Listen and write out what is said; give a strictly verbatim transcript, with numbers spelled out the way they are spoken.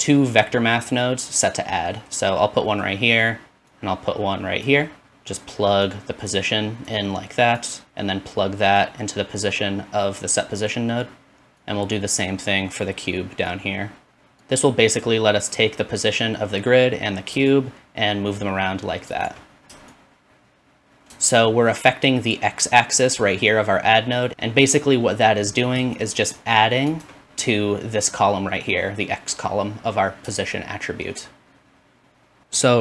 two vector math nodes set to add. So I'll put one right here, and I'll put one right here. Just plug the position in like that, and then plug that into the position of the set position node. And we'll do the same thing for the cube down here. This will basically let us take the position of the grid and the cube and move them around like that. So we're affecting the x-axis right here of our add node, and basically what that is doing is just adding to this column right here, the x column of our position attribute. So